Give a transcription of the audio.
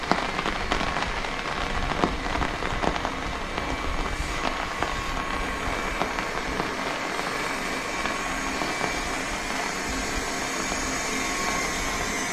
(no speech)